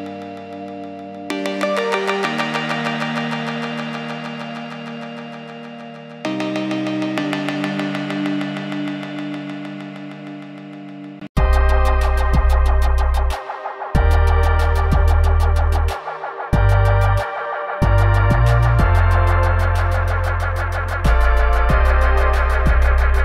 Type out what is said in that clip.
(no speech)